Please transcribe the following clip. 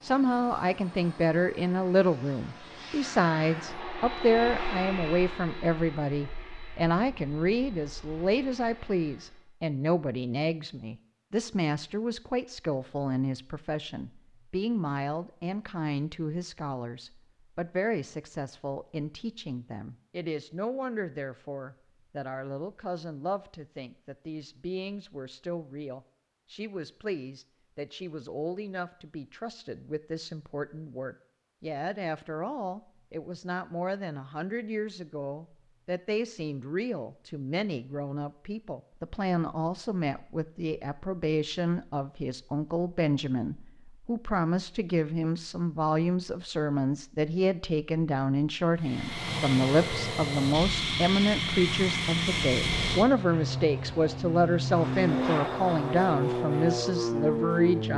Somehow I can think better in a little room. Besides, up there I am away from everybody, and I can read as late as I please, and nobody nags me. This master was quite skillful in his profession, being mild and kind to his scholars, but very successful in teaching them. It is no wonder, therefore, that our little cousin loved to think that these beings were still real. She was pleased that she was old enough to be trusted with this important work. Yet, after all, it was not more than 100 years ago that they seemed real to many grown-up people. The plan also met with the approbation of his Uncle Benjamin, who promised to give him some volumes of sermons that he had taken down in shorthand from the lips of the most eminent preachers of the day. One of her mistakes was to let herself in for a calling down from Mrs. Livery Johnson.